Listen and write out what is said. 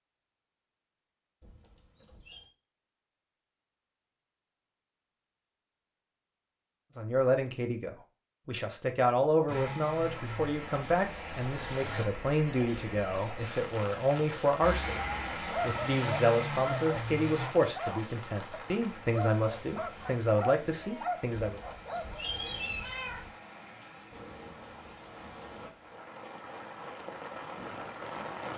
On your letting Katie go. We shall stick out all over with knowledge before you come back, and this makes it a plain duty to go, if it were only for our sakes. With these zealous promises, Katie was forced to be content. Things I must do, things I would like to see, things I would...